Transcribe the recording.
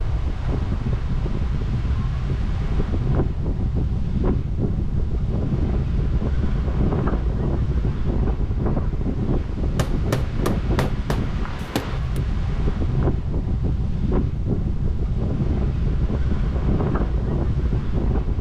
(no speech)